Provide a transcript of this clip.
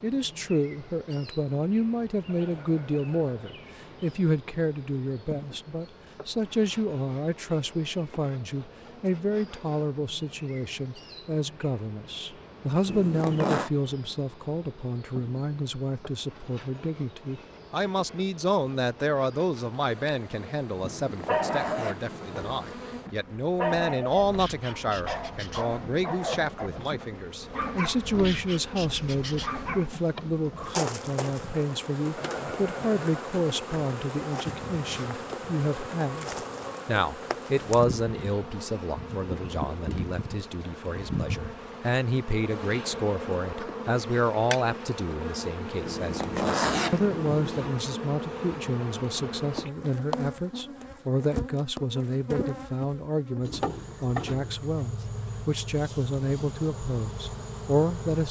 "It is true," her aunt went on, "you might have made a good deal more of it, if you had cared to do your best. But, such as you are, I trust we shall find you a very tolerable situation as governess." The husband now never feels himself called upon to remind his wife to support her dignity. "I must needs own that there are those of my band can handle a 7-foot staff more deftly than I. Yet no man in all Nottinghamshire can draw a grey goose shaft with my fingers." A situation as housemaid would reflect little credit on our pains for you, would hardly correspond to the education you have had. Now, it was an ill piece of luck for Little John that he left his duty for his pleasure, and he paid a great score for it, as we are all apt to do in the same case, as you shall see. Whether it was that Mrs. Montacute Jones was successful in her efforts, or that Gus was enabled to found arguments on Jack's wealth which Jack was unable to oppose, or that a